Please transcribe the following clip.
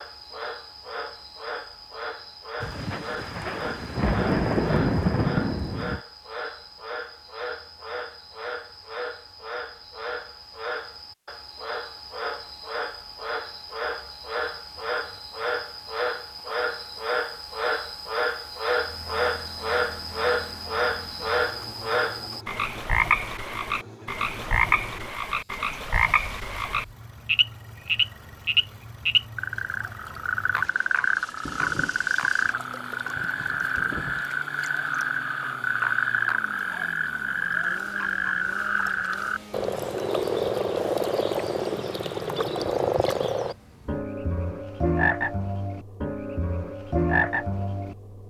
(no speech)